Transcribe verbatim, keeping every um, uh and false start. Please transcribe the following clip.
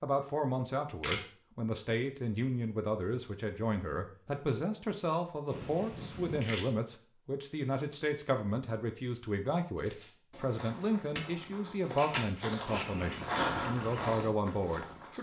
About four months afterward, when the State, in union with others which had joined her, had possessed herself of the forts within her limits which the United States Government had refused to evacuate, President Lincoln issued the above mentioned proclamation, no cargo on board should